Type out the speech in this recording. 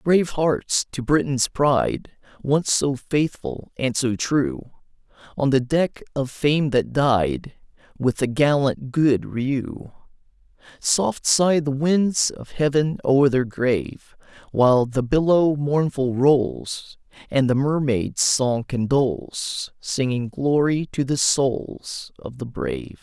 Brave hearts to Britain's pride, once so faithful and so true, on the deck of fame that died, with the gallant good Riou. Soft sigh the winds of heaven o'er their grave, while the billow mournful rolls, and the mermaid's song condoles, singing glory to the souls of the brave.